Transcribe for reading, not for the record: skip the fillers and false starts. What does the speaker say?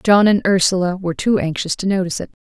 John and Ursula were too anxious to notice it.